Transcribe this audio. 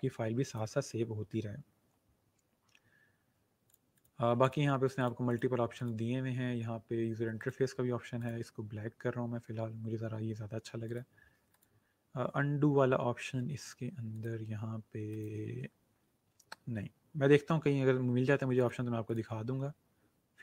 आपकी फ़ाइल भी साथ साथ सेव होती रहे। बाकी यहाँ पे उसने आपको मल्टीपल ऑप्शन दिए हुए हैं। यहाँ पे यूज़र इंटरफेस का भी ऑप्शन है, इसको ब्लैक कर रहा हूँ मैं फ़िलहाल, मुझे ज़रा ये ज़्यादा अच्छा लग रहा है। अनडू वाला ऑप्शन इसके अंदर यहाँ पे नहीं, मैं देखता हूँ कहीं अगर मिल जाता है मुझे ऑप्शन तो मैं आपको दिखा दूँगा।